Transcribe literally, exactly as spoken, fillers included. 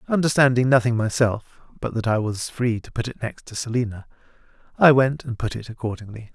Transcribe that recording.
Understanding nothing myself, but that I was free to put it next to Selina, I went and put it accordingly.